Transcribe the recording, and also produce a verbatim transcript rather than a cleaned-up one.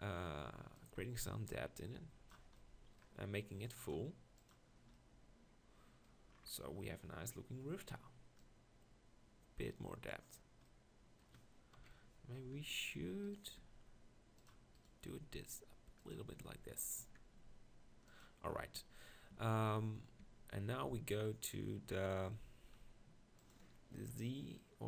uh, creating some depth in it and making it full. So we have a nice looking roof tile. Bit more depth. Maybe we should do this a little bit like this. All right. Um, and now we go to the the Z or